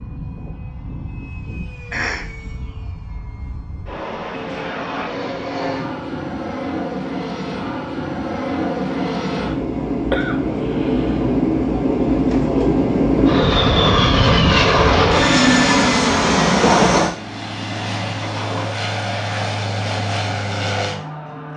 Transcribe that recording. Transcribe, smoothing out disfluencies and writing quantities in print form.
(no speech)